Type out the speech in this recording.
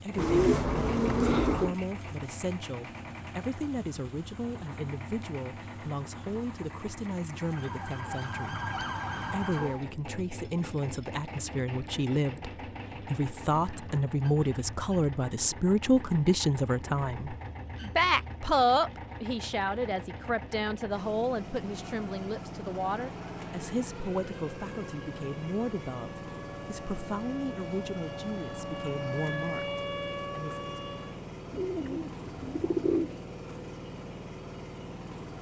Everything, formal but essential, everything that is original and individual belongs wholly to the Christianized Germany of the 10th century. Everywhere we can trace the influence of the atmosphere in which she lived. Every thought and every motive is colored by the spiritual conditions of her time. "Back, pup!" he shouted as he crept down to the hole and put his trembling lips to the water. As his poetical faculty became more developed, his profoundly original genius became more marked, and his